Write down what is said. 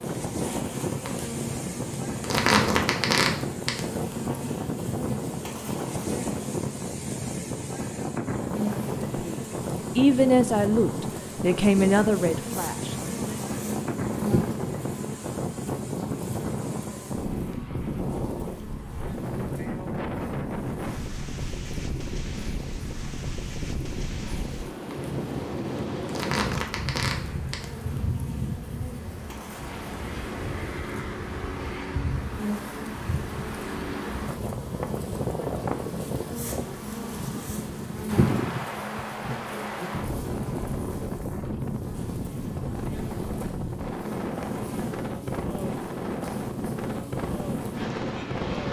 Even as I looked, there came another red flash.